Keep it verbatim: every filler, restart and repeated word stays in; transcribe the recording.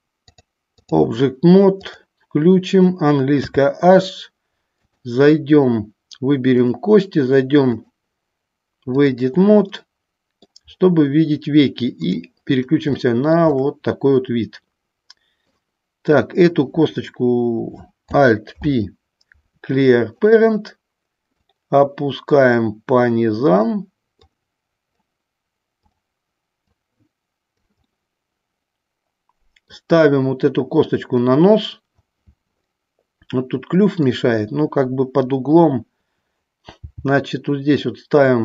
Object Mode. Включим английское H. Зайдем, выберем кости, зайдем в Edit Mode, чтобы видеть веки. И переключимся на вот такой вот вид. Так, эту косточку Alt-P Clear Parent опускаем по низам. Ставим вот эту косточку на нос. Вот тут клюв мешает, ну как бы под углом. Значит, вот здесь вот ставим